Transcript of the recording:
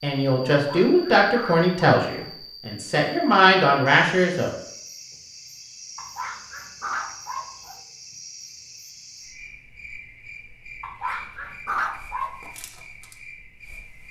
and you'll just do what Dr. Corny tells you, and set your mind on rashers of